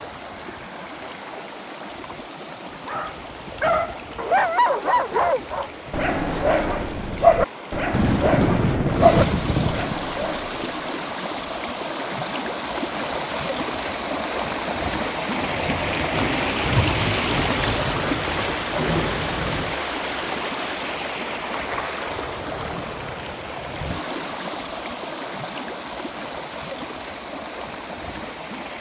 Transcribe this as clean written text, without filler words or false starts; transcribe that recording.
(no speech)